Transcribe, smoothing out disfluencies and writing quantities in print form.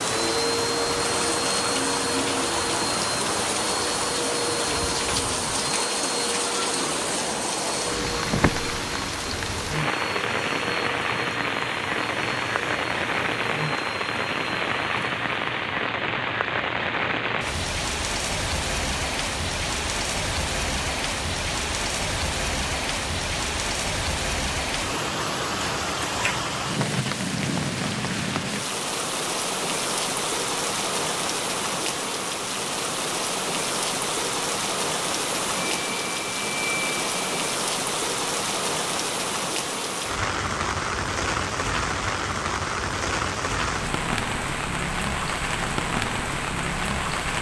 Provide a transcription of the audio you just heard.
(no speech)